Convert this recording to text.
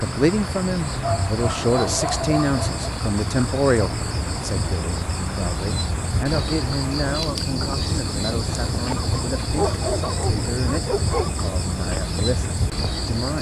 The bleeding from him, a little short of 16 ounces from the temporal, said Billy proudly. And I'll give him now a concoction of metal saffron with a pink saltpeter in it, called diaphoresis. To mine.